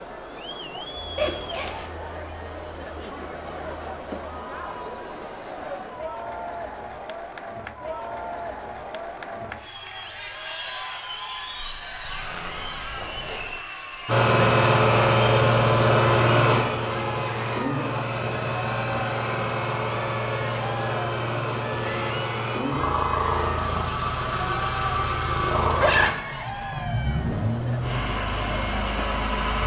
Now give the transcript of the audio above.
(no speech)